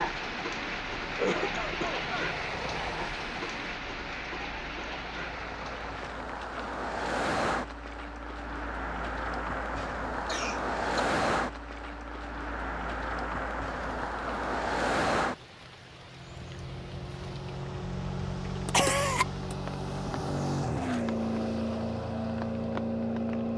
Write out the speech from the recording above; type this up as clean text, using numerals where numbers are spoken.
(no speech)